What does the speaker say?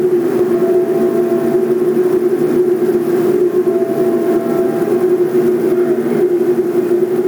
(no speech)